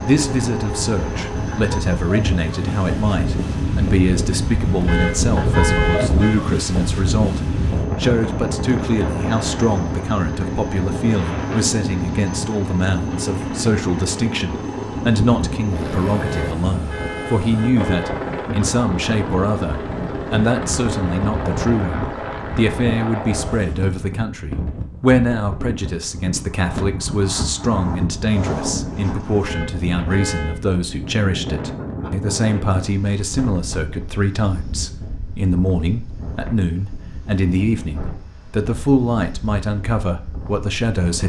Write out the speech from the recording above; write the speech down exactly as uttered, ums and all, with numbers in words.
This visit of search, let it have originated how it might, and be as despicable in itself as it was ludicrous in its result, showed but too clearly how strong the current of popular feeling was setting against all the mounds of social distinction, and not kingly prerogative alone, for he knew that, in some shape or other, and that certainly not the true one, the affair would be spread over the country, where now prejudice against the Catholics was strong and dangerous in proportion to the unreason of those who cherished it. The same party made a similar circuit three times, in the morning, at noon, and in the evening, that the full light might uncover what the shadows had